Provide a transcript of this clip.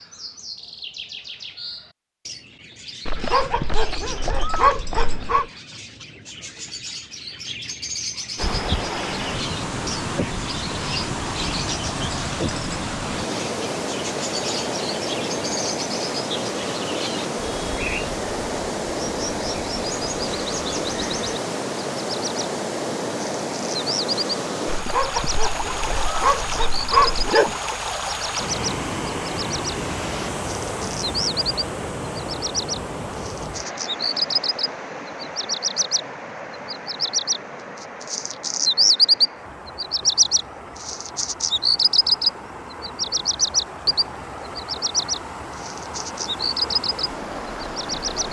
(no speech)